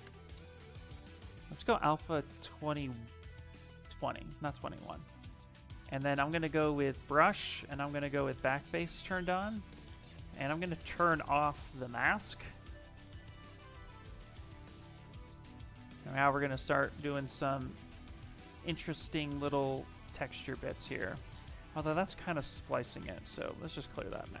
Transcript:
Let's go Alpha 20, not 21. And then I'm going to go with brush, and I'm going to go with back face turned on. And I'm going to turn off the mask. And now we're going to start doing some interesting little texture bits here. Although that's kind of splicing it, so let's just clear that now.